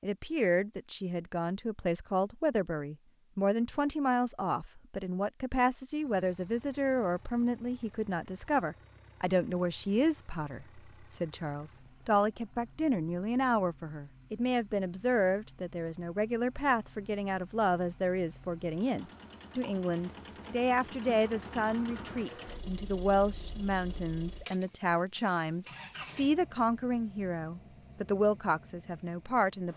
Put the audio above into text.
It appeared that she had gone to a place called Weatherbury, more than 20 miles off, but in what capacity, whether as a visitor or permanently, he could not discover. "I don't know where she is, pater," said Charles. "Dolly kept back dinner nearly an hour for her." It may have been observed that there is no regular path for getting out of love as there is for getting in. To England, day after day, the sun retreats into the Welsh mountains and the tower chimes, "See the conquering hero." But the Wilcoxes have no part in the